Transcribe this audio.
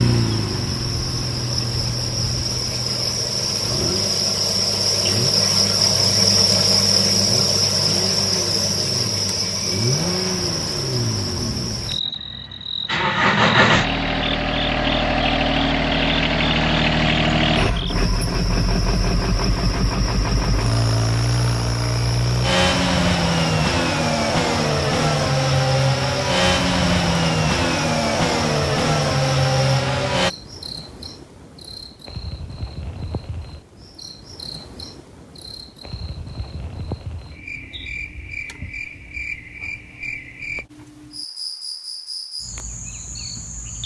(no speech)